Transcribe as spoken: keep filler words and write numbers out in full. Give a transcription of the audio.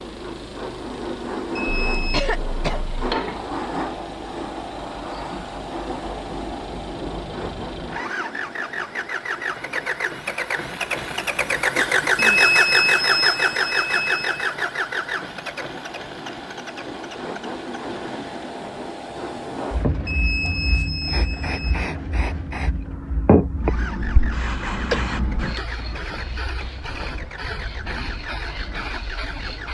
(no speech)